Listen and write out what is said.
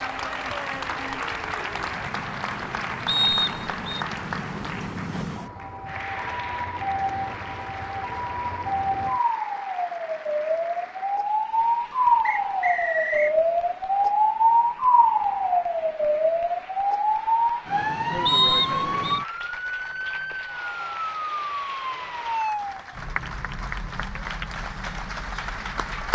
(no speech)